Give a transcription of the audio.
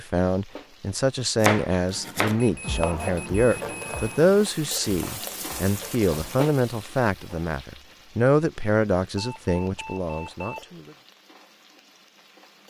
found in such a saying as, "The meek shall inherit the earth." But those who see and feel the fundamental fact of the matter know that paradox is a thing which belongs not to